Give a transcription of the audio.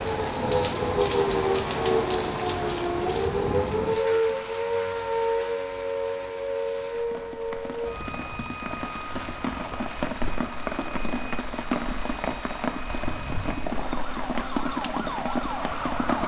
(no speech)